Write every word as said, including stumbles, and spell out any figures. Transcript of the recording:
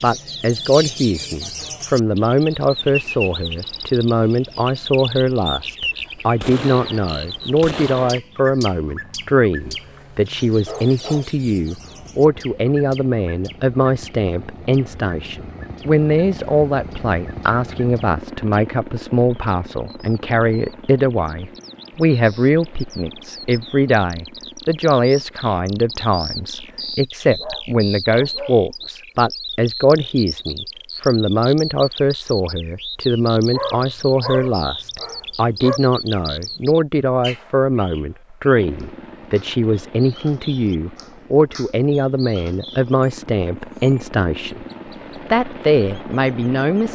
But as God hears me, from the moment I first saw her to the moment I saw her last, I did not know, nor did I for a moment dream that she was anything to you or to any other man of my stamp and station. When there's all that plate asking of us to make up a small parcel and carry it away, we have real picnics every day, the jolliest kind of times, except when the ghost walks. But as God hears me, from the moment I first saw her to the moment I saw her last, I did not know, nor did I for a moment dream that she was anything to you or to any other man of my stamp and station. That there may be no mistake.